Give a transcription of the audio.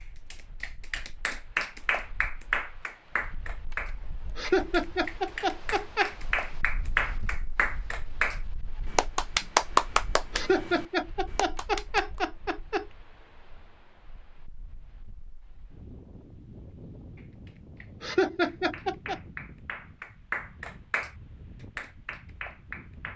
(no speech)